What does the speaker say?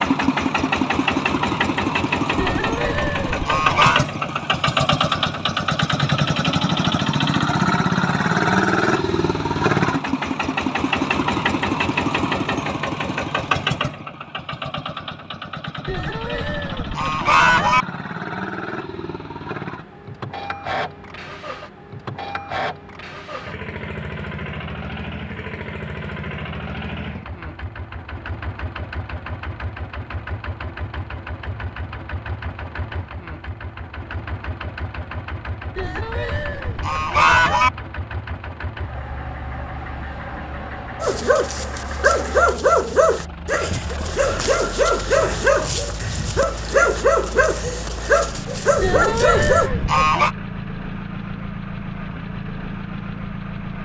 (no speech)